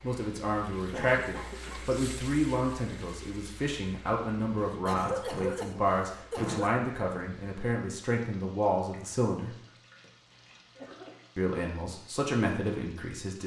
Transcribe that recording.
Most of its arms were retracted, but with 3 long tentacles it was fishing out a number of rods, plates, and bars which lined the covering and apparently strengthened the walls of the cylinder. Real animals, such a method of increase has